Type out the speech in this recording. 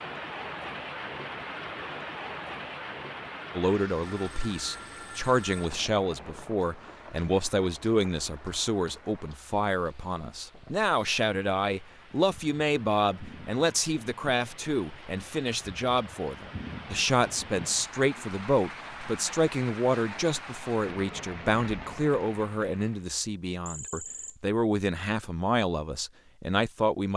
Loaded our little piece, charging with shell as before, and whilst I was doing this, our pursuers opened fire upon us. "Now," shouted I, "luff you may, Bob, and let's heave the craft to, and finish the job for them." The shot sped straight for the boat, but striking the water just before it reached her, bounded clear over her and into the sea beyond. They were within half a mile of us, and I thought we might